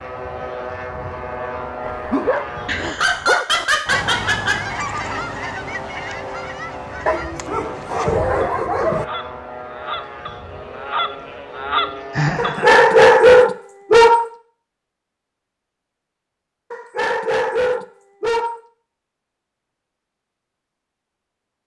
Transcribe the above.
(no speech)